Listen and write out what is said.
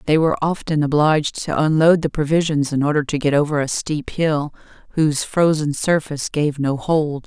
They were often obliged to unload the provisions in order to get over a steep hill whose frozen surface gave no hold.